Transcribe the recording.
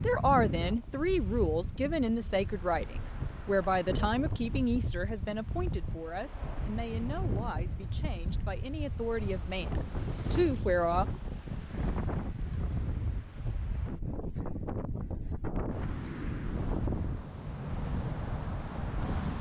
There are, then, 3 rules given in the sacred writings, whereby the time of keeping Easter has been appointed for us, and may in no wise be changed by any authority of man, to whereof